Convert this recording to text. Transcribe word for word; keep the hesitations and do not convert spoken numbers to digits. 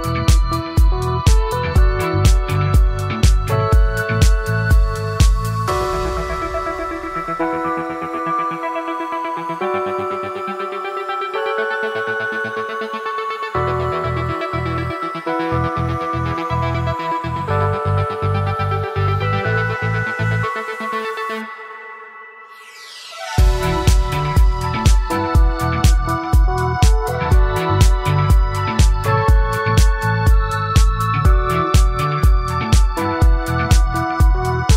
(no speech)